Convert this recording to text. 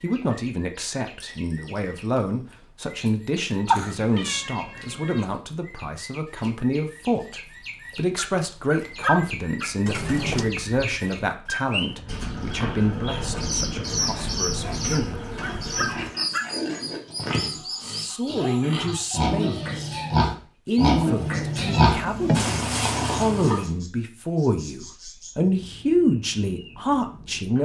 He would not even accept, in the way of loan, such an addition to his own stock as would amount to the price of a company of foot, but expressed great confidence in the future exertion of that talent which had been blessed with such a prosperous beginning. Soaring into space, infinitely cavalcade, hollowing before you, and hugely arching